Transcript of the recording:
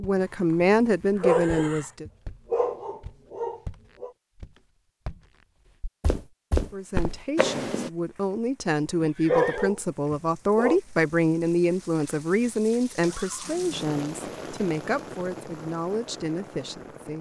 When a command had been given and was representations would only tend to enfeeble the principle of authority by bringing in the influence of reasonings and persuasions to make up for its acknowledged inefficiency.